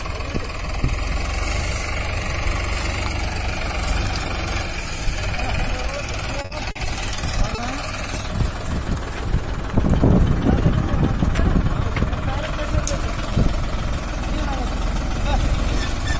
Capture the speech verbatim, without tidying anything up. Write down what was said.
(no speech)